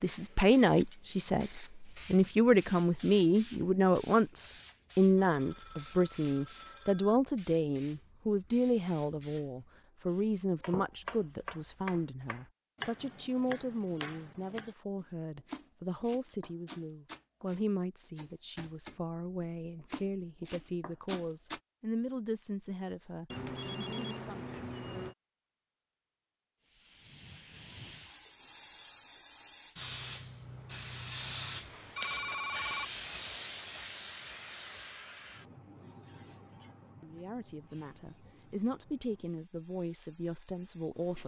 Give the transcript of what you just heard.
"This is pay night," she said, "and if you were to come with me, you would know at once." In Nantes of Brittany there dwelt a dame who was dearly held of all, for reason of the much good that was found in her. Such a tumult of mourning was never before heard, for the whole city was moved. Well he might see that she was far away, and clearly he perceived the cause. In the middle distance ahead of her, he could see the sun. The reality of the matter is not to be taken as the voice of the ostensible author